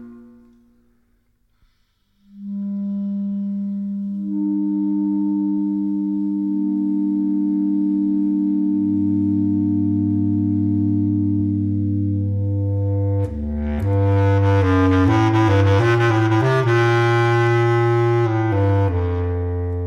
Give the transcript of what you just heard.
(no speech)